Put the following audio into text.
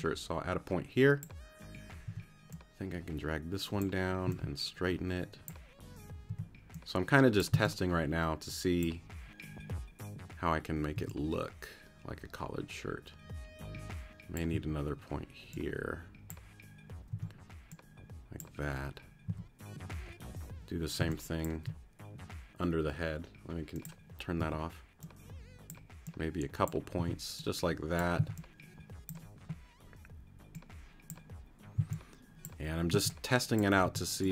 So I'll add a point here. I think I can drag this one down and straighten it. So I'm kind of just testing right now to see how I can make it look like a collared shirt. May need another point here, like that. Do the same thing under the head. Let me turn that off. Maybe a couple points, just like that. And I'm just testing it out to see